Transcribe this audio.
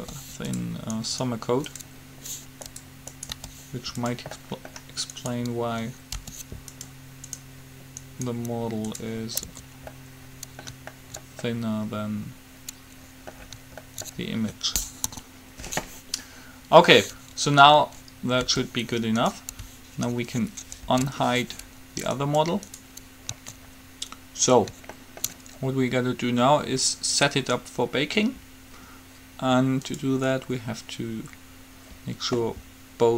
thin summer coat, which might explain why the model is thinner than the image. Okay, so now that should be good enough. Now we can unhide the other model. So what we gotta do now is set it up for baking, and to do that we have to make sure both